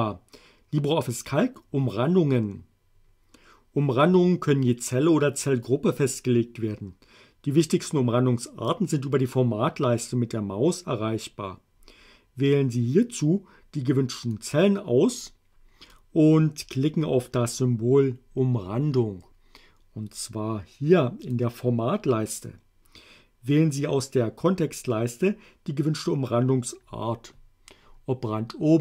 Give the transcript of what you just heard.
LibreOffice Calc Umrandungen. Umrandungen können je Zelle oder Zellgruppe festgelegt werden. Die wichtigsten Umrandungsarten sind über die Formatleiste mit der Maus erreichbar. Wählen Sie hierzu die gewünschten Zellen aus und klicken auf das Symbol Umrandung. Und zwar hier in der Formatleiste. Wählen Sie aus der Kontextleiste die gewünschte Umrandungsart. Ob Rand oben